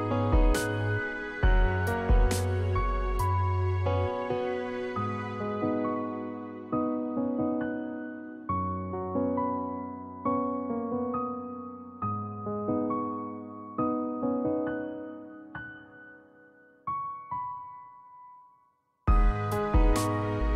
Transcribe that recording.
(no speech)